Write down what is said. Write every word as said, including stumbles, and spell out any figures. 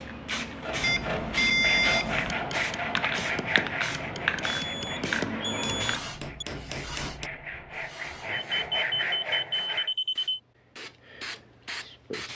(no speech)